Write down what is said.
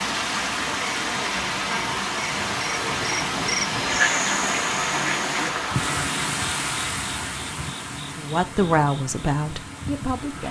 What the row was about.